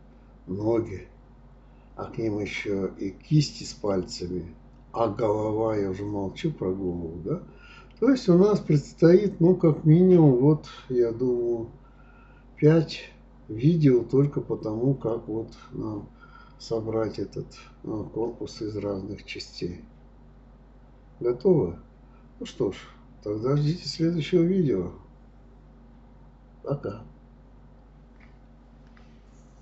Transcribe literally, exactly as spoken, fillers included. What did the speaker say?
ноги, а к ним еще и кисти с пальцами, а голова, я уже молчу про голову, да? То есть у нас предстоит, ну, как минимум, вот, я думаю, пять видео только потому, как вот нам собрать этот ну, корпус из разных частей. Готовы? Ну что ж, тогда ждите следующего видео. Пока.